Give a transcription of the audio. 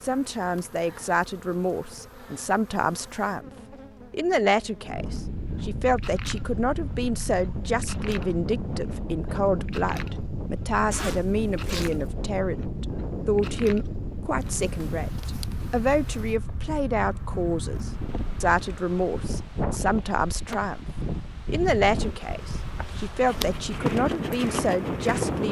Sometimes they excited remorse and sometimes triumph. In the latter case, she felt that she could not have been so justly vindictive in cold blood. Matthias had a mean opinion of Tarrant, thought him quite second-rate. A votary of played-out causes, excited remorse, and sometimes triumph. In the latter case, she felt that she could not have been so justly